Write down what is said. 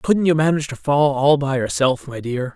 Couldn't you manage to fall all by yourself, my dear?